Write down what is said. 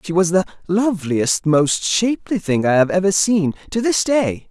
She was the loveliest, most shapely thing I have ever seen, to this day.